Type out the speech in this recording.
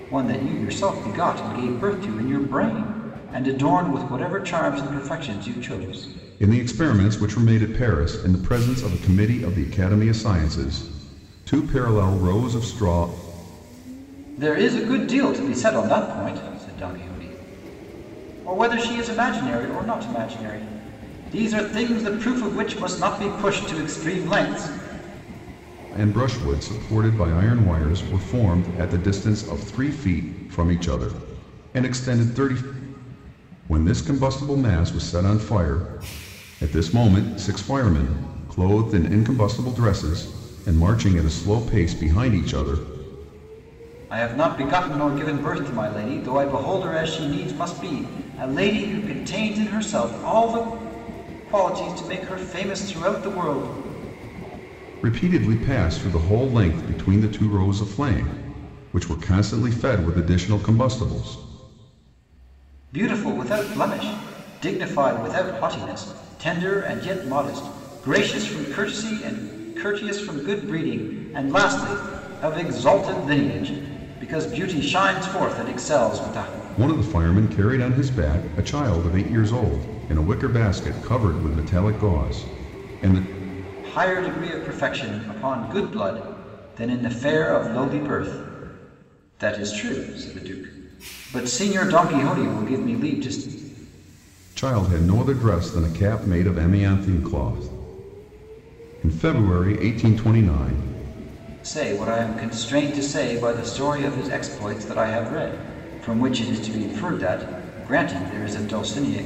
one that you yourself begot and gave birth to in your brain, and adorned with whatever charms and perfections you chose. In the experiments which were made at Paris in the presence of a committee of the Academy of Sciences, 2 parallel rows of straw... There is a good deal to be said on that point, said Don Quixote. Or whether she is imaginary or not imaginary. These are things the proof of which must not be pushed to extreme lengths. And brushwood supported by iron wires were formed at the distance of 3 feet from each other, and extended 30 feet. When this combustible mass was set on fire, at this moment 6 firemen, clothed in incombustible dresses, and marching at a slow pace behind each other. I have not begotten nor given birth to my lady, though I behold her as she needs must be, a lady who contains in herself all the qualities to make her famous throughout the world. Repeatedly passed through the whole length between the 2 rows of flame, which were constantly fed with additional combustibles. Beautiful without blemish, dignified without haughtiness, tender and yet modest, gracious from courtesy and courteous from good breeding, and lastly, of exalted lineage, because beauty shines forth and excels without. One of the firemen carried on his back a child of 8 years old, in a wicker basket covered with metallic gauze, and the higher degree of perfection upon good blood than in the fair of lowly birth. That is true, said the Duke, but Signor Don Quixote will give me leave to... Child had no other dress than a cap made of amianthine cloth. In February 1829, say what I am constrained to say by the story of his exploits that I have read, from which it is to be inferred that, granting there is a Dulcinea